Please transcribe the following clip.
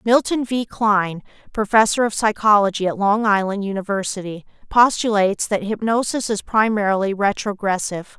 Milton V. Klein, professor of psychology at Long Island University, postulates that hypnosis is primarily retrogressive.